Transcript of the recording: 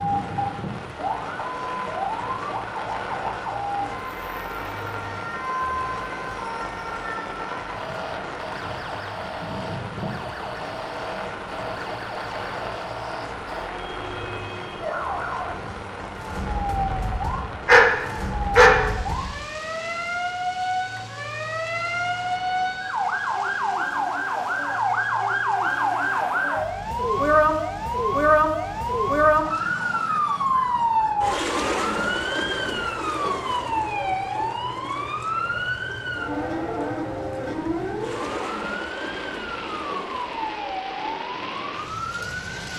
(no speech)